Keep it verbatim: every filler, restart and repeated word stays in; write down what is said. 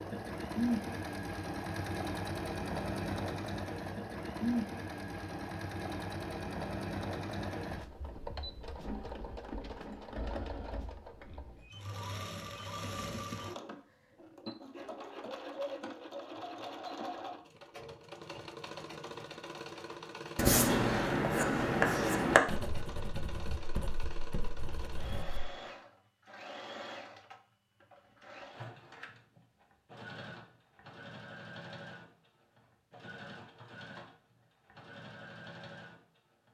(no speech)